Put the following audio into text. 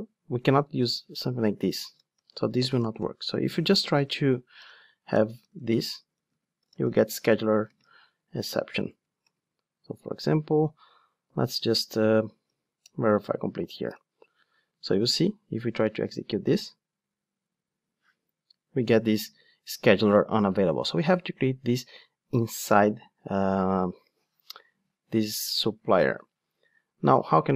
we cannot use something like this. So this will not work. So if you just try to have this, you'll get scheduler exception. So for example, let's just verify complete here. So you see, if we try to execute this, we get this scheduler unavailable. So we have to create this inside this supplier. Now, how can